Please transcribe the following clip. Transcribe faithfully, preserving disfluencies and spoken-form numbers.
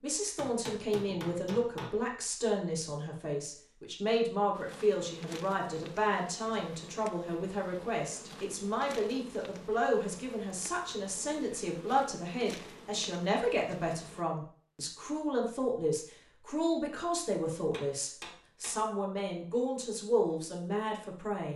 Missus Thornton came in with a look of black sternness on her face, which made Margaret feel she had arrived at a bad time to trouble her with her request. It's my belief that the blow has given her such an ascendancy of blood to the head as she'll never get the better from. It's cruel and thoughtless, cruel because they were thoughtless. Some were men, gaunt as wolves and mad for prey.